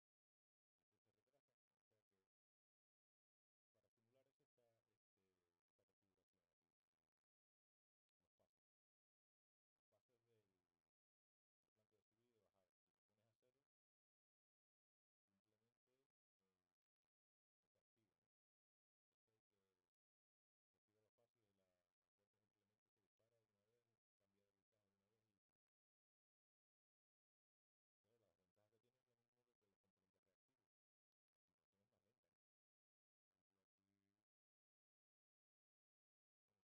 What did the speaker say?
se retrasa. O sea que para simular eso está esta configuración aquí, los pasos. Los pasos del blanco de subida y de bajada. Si te pones a hacerlo, simplemente se activa, ¿no? Después que se activa los pasos y la puerta simplemente se dispara de una vez, cambia de ubicación de una vez y entonces las ventajas que tiene es lo mismo que con los componentes reactivos. La simulación es más lenta, ¿no? Por ejemplo aquí, bueno,